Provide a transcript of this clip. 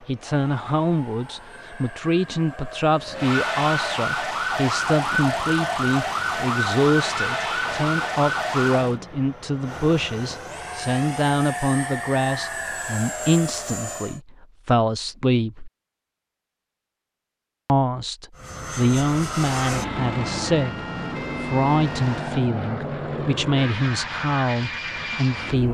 He turned homewards, but reaching Petrovsky Ostrov, he stopped completely exhausted, turned off the road into the bushes, sank down upon the grass, and instantly fell asleep. The young man had a sick, frightened feeling, which made him howl and feel